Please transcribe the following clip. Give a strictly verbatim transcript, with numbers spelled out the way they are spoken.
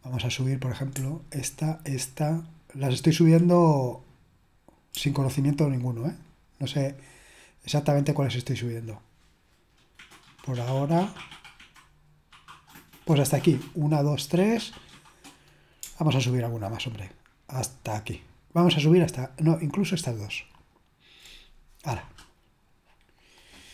Vamos a subir, por ejemplo, esta, esta, las estoy subiendo sin conocimiento ninguno, ¿eh? No sé exactamente cuáles estoy subiendo. Por ahora, pues hasta aquí, una, dos, tres. Vamos a subir alguna más, hombre, hasta aquí. Vamos a subir hasta, no, incluso estas dos. Ahora.